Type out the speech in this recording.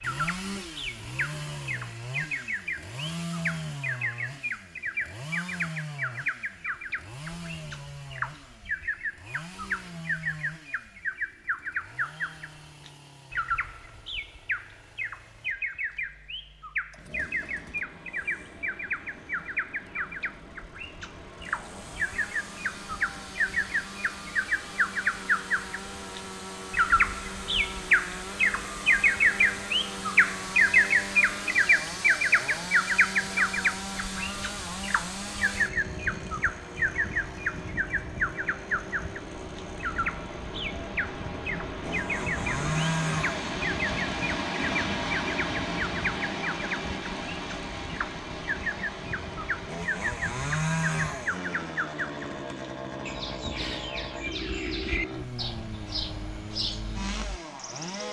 (no speech)